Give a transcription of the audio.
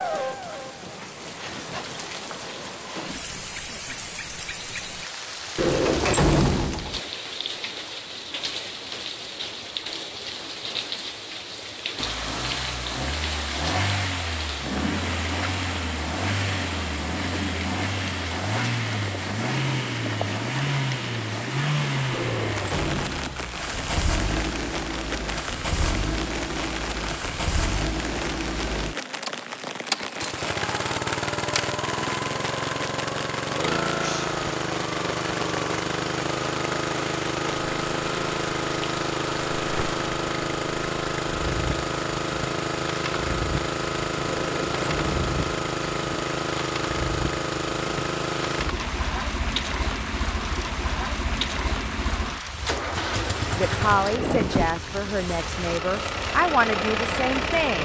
But Polly, said Jasper, her next neighbor, I want to do the same thing.